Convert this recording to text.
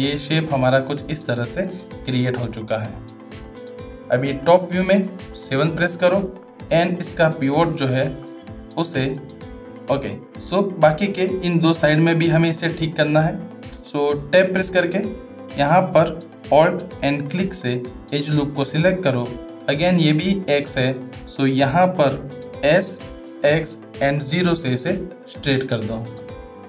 ये शेप हमारा कुछ इस तरह से क्रिएट हो चुका है। अभी टॉप व्यू में 7 प्रेस करो एंड इसका पिवोट जो है उसे सो बाकी के इन 2 साइड में भी हमें इसे ठीक करना है। सो टैब प्रेस करके यहाँ पर ऑल्ट एंड क्लिक से एज लूप को सिलेक्ट करो। अगेन ये भी एक्स है, सो यहाँ पर एस, एक्स एंड 0 से इसे स्ट्रेट कर दो।